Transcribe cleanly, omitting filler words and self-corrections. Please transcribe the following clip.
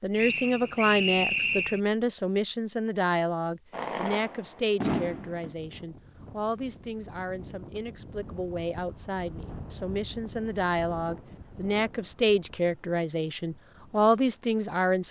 the nursing of a climax, the tremendous omissions in the dialogue, the knack of stage characterization. All these things are in some inexplicable way outside me. Omissions in the dialogue, the knack of stage characterization. All these things are in